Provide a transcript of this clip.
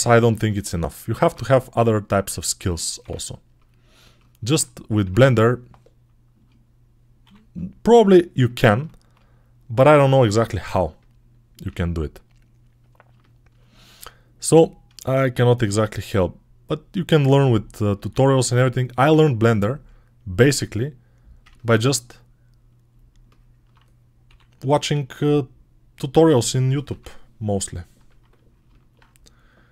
I don't think it's enough. You have to have other types of skills also. Just with Blender, probably you can, but I don't know exactly how you can do it. So I cannot exactly help, but you can learn with tutorials and everything. I learned Blender basically by just watching tutorials in YouTube mostly.